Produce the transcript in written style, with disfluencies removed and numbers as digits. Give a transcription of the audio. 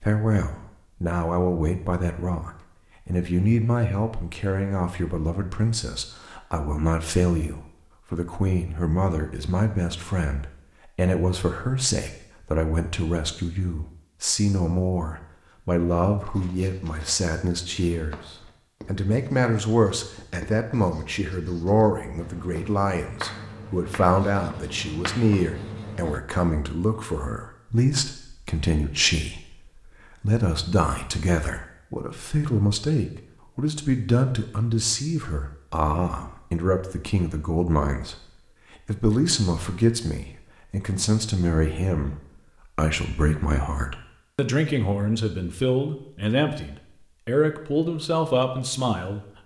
Farewell. Now I will wait by that rock, and if you need my help in carrying off your beloved princess, I will not fail you, for the queen, her mother, is my best friend, and it was for her sake that I went to rescue you. See no more, my love, who yet my sadness cheers." And to make matters worse, at that moment she heard the roaring of the great lions, who had found out that she was near and were coming to look for her. "Least," continued she, "let us die together." "What a fatal mistake! What is to be done to undeceive her?" "Ah," interrupted the king of the gold mines, "if Bellissima forgets me and consents to marry him, I shall break my heart." The drinking horns had been filled and emptied. Eric pulled himself up and smiled,